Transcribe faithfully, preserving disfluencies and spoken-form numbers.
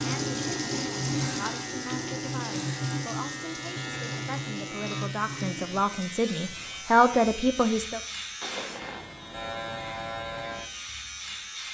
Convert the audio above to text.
And Protestant divide, while ostentatiously professing the political doctrines of Locke and Sidney, held that a people who spoke